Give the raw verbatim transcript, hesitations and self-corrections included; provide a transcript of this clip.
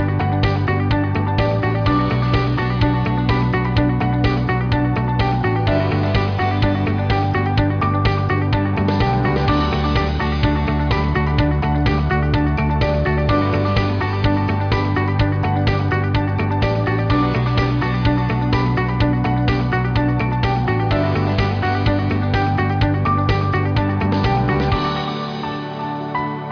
(no speech)